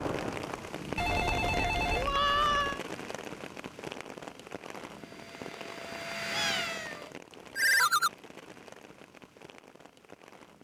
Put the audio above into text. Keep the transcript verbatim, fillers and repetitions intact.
(no speech)